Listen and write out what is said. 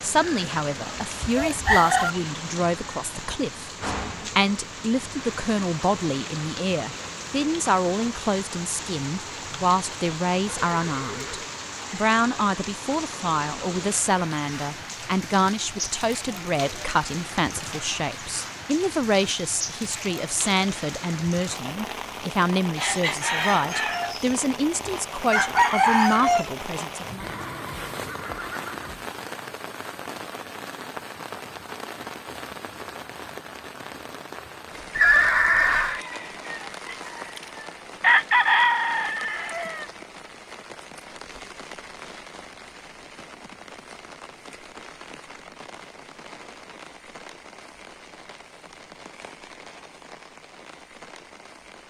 Suddenly, however, a furious blast of wind drove across the cliff and lifted the Colonel bodily in the air. Fins are all enclosed in skin, whilst their rays are unarmed. Brown either before the fire or with a salamander, and garnish with toasted bread cut in fanciful shapes. In the veracious history of Sandford and Merton, if our memory serves us aright, there is an instance quoted of remarkable presence of mind.